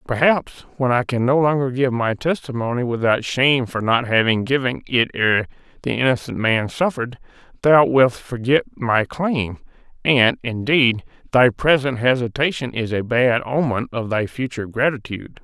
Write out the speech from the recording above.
Perhaps when I can no longer give my testimony without shame for not having given it ere the innocent man suffered, thou wilt forget my claim, and, indeed, thy present hesitation is a bad omen of thy future gratitude.